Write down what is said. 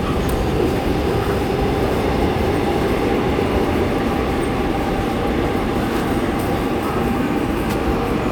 (no speech)